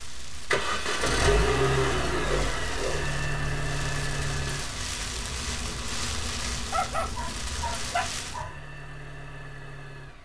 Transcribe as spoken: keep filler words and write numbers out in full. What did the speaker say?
(no speech)